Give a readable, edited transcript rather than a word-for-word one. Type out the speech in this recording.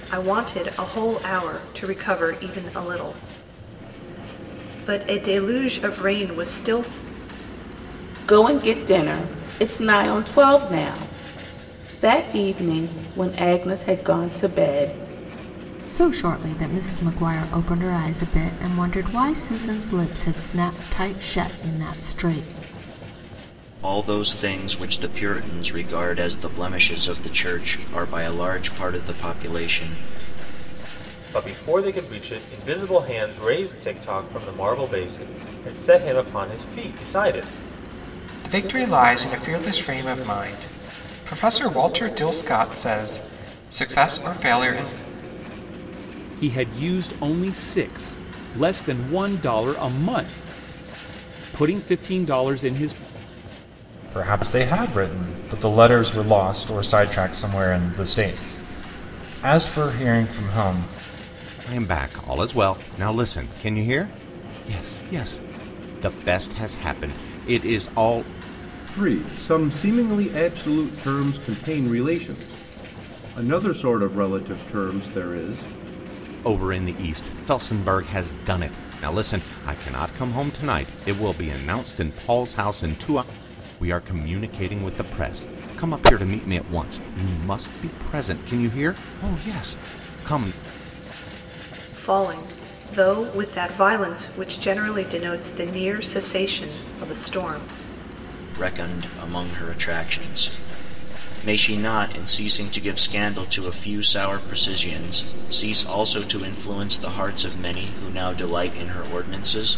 I wanted a whole hour to recover even a little. But a deluge of rain was still... Go and get dinner. It's nigh on 12 now. That evening, when Agnes had gone to bed, so shortly that Mrs. McGuire opened her eyes a bit and wondered why Susan's lips had snapped tight shut in that strait. All those things which the Puritans regard as the blemishes of the Church are by a large part of the population. But before they could reach it, invisible hands raised Tik-Tok from the marble basin and set him upon his feet beside it. The victory lies in a fearless frame of mind. Professor Walter Dill Scott says, success or failure in... He had used only $6, less than $1 a month, putting $15 in his... Perhaps they had written, but the letters were lost or sidetracked somewhere in the States. As for hearing from home... I am back. All is well. Now listen. Can you hear? Yes. The best has happened. It is all... 3. Some seemingly absolute terms contain relations. Another sort of relative terms there is. Over in the East, Felsenburgh has done it. Now listen, I cannot come home tonight. It will be announced in Paul's house in 2 hours. We are communicating with the press. Come up here to meet me at once. You must be present. Can you hear? Oh, yes. Come. Falling, though with that violence which generally denotes the near cessation of a storm. Reckoned among her attractions. May she not, in ceasing to give scandal to a few sour precisians, cease also to influence the hearts of many who now delight in her ordinances?